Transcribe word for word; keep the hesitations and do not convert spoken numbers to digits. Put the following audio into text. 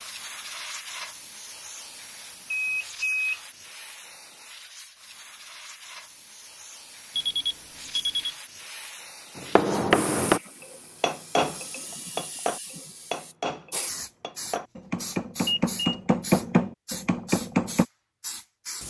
(no speech)